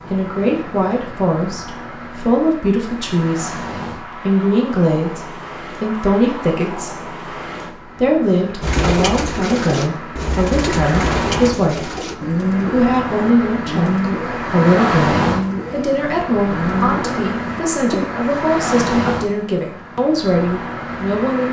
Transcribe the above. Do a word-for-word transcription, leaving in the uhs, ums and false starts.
In a great wide forest, full of beautiful trees, in green glades, in thorny thickets, there lived, a long time ago, a woodcutter, his wife, who had only one child, a little girl. The dinner at home ought to be the center of the whole system of dinner giving. All was ready, no one